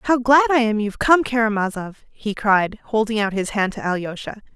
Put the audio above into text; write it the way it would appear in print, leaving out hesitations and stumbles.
"How glad I am you've come, Karamazov!" he cried, holding out his hand to Alyosha.